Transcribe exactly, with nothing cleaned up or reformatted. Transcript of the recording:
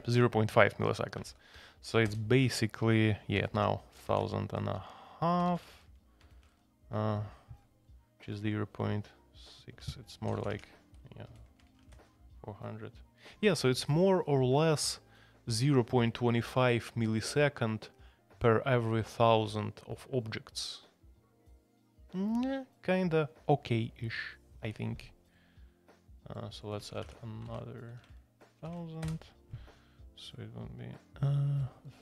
zero point five milliseconds. So it's basically, yeah, now thousand and a half, uh, which is zero point six. It's more like, yeah, four hundred. Yeah, so it's more or less zero point two five millisecond per every thousand of objects. Yeah, kinda okay-ish, I think. Uh, so let's add another thousand. So it will be uh,